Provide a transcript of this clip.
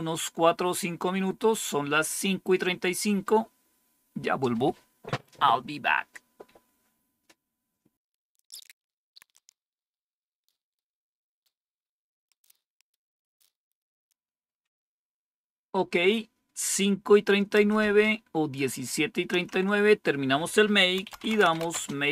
unos 4 o 5 minutos. Son las 5:35. Ya vuelvo. I'll be back. Ok, 5:39 o 17:39. Terminamos el make y damos make.